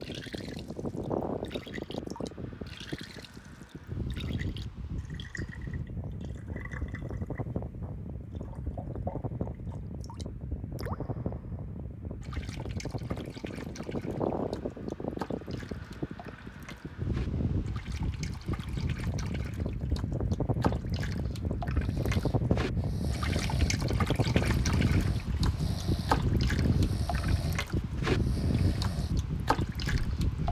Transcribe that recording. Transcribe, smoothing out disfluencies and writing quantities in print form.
(no speech)